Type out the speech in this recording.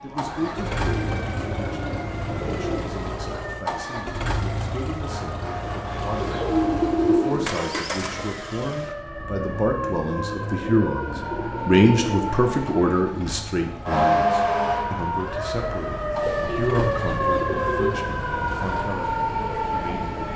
It was built in the four sides of which were formed by the bark dwellings of the Hurons, ranged with perfect order in straight lines, number to separate the Huron convert of the Frenchman, Fontaine.